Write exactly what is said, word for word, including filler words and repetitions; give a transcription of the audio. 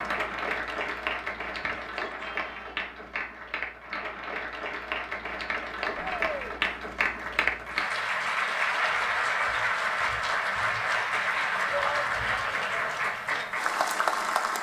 (no speech)